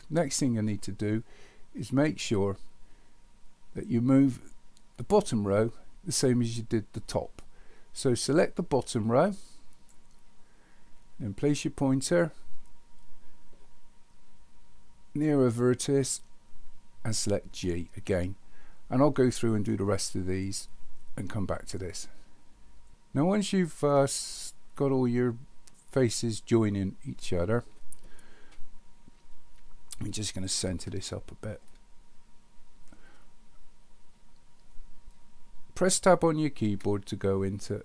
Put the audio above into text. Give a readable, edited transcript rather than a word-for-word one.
Next thing I need to do is make sure that you move the bottom row the same as you did the top. So select the bottom row, then place your pointer near a vertex and select G again, and I'll go through and do the rest of these and come back to this. Now once you've got all your faces joining each other, I'm just going to center this up a bit. Press tab on your keyboard to go into